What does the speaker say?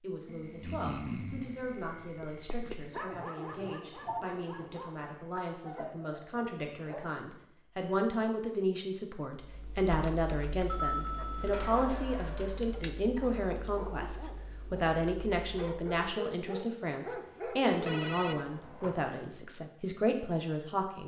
It was Louis XII who deserved Machiavelli's strictures for having engaged, by means of diplomatic alliances of the most contradictory kind, at one time with the Venetian support, and at another against them, in a policy of distant and incoherent conquests, without any connection with the national interests of France, and, in the long run, without any success. His great pleasure is hawking.